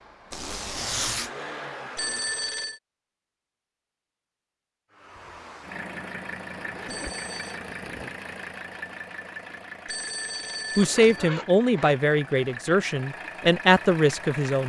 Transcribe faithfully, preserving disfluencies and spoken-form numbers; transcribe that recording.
who saved him only by very great exertion and at the risk of his own